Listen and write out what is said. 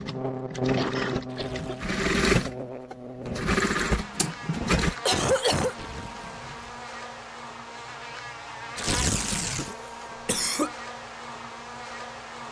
(no speech)